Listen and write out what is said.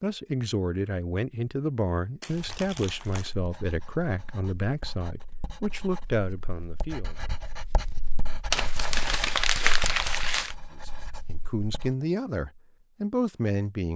Thus exhorted, I went into the barn and established myself at a crack on the backside, which looked out upon the field. And Coonskin the other, and both men being